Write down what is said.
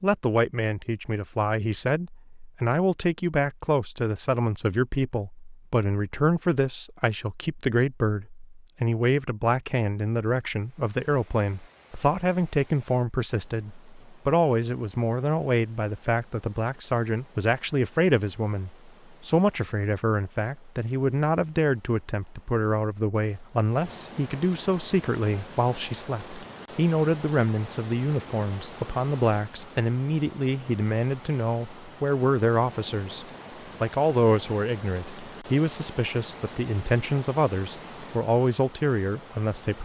"Let the white man teach me to fly," he said, "and I will take you back close to the settlements of your people. But in return for this I shall keep the great bird," and he waved a black hand in the direction of the aeroplane. Thought having taken form persisted, but always it was more than outweighed by the fact that the black sergeant was actually afraid of his woman. So much afraid of her, in fact, that he would not have dared to attempt to put her out of the way unless he could do so secretly while she slept. He noted the remnants of the uniforms upon the blacks, and immediately he demanded to know where were their officers. Like all those who were ignorant, he was suspicious that the intentions of others were always ulterior unless they